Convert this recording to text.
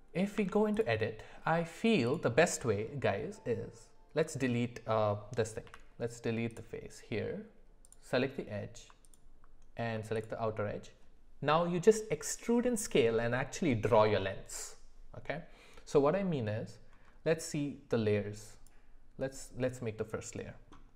If we go into edit, I feel the best way, guys, is let's delete this thing. Let's delete the face here, select the edge and select the outer edge. Now you just extrude and scale and actually draw your lens. Okay, so what I mean is, let's see the layers. Let's make the first layer.